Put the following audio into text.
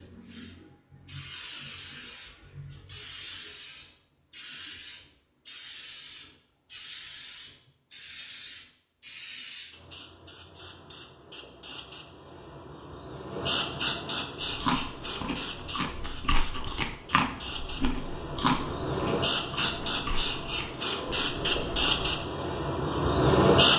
(no speech)